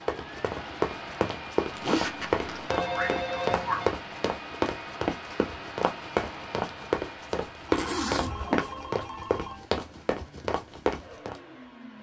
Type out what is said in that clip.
(no speech)